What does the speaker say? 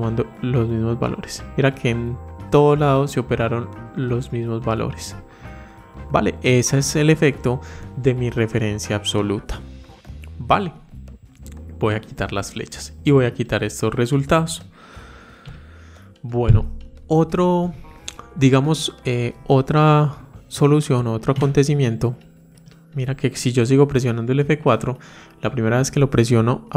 tomando los mismos valores. Mira que en todo lado se operaron los mismos valores. Vale, ese es el efecto de mi referencia absoluta. Vale, voy a quitar las flechas y voy a quitar estos resultados. Bueno, otra solución, otro acontecimiento. Mira que si yo sigo presionando el F4, la primera vez que lo presiono